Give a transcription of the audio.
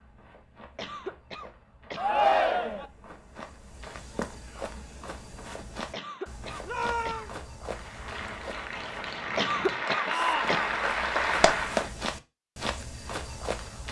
(no speech)